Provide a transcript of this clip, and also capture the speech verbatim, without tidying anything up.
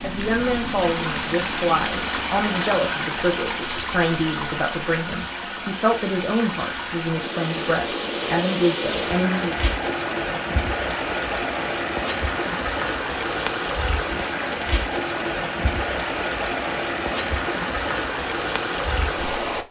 As the young man followed him with wistful eyes, almost jealous of the privilege which his kind deed was about to bring him, he felt that his own heart was in his friend's breast. Adam did so, and indeed